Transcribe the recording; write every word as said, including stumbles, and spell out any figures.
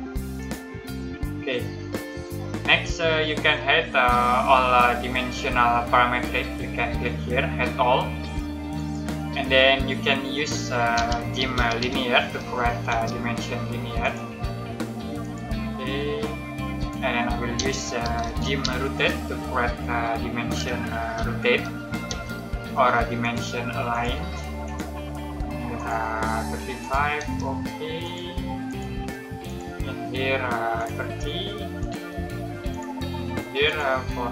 Okay. Next, uh, you can add uh, all uh, dimensional parametric. You can click here, add all, and then you can use uh, dim uh, linear to create uh, dimension linear. Okay. And I will use uh, dim rotate to create uh, dimension uh, rotate or a dimension align. Uh, thirty-five, okay, and here uh, thirty, here uh, for